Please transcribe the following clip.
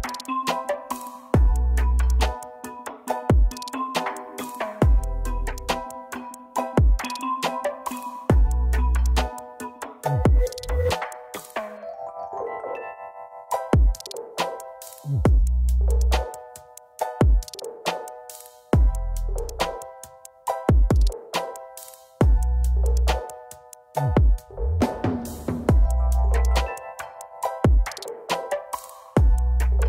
(no speech)